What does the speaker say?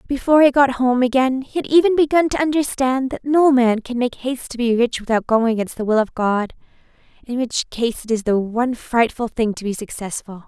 Before he got home again, he had even begun to understand that no man can make haste to be rich without going against the will of God, in which case it is the one frightful thing to be successful.